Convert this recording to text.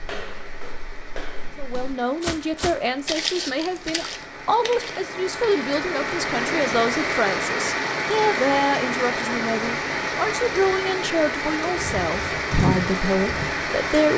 So well-known, and yet their ancestors may have been almost as useful in building up this country as those of Francis. There, interrupted her mother. Aren't you going and showed for yourself, cried the poet, that there